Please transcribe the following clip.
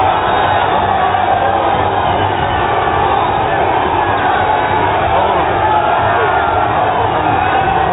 (no speech)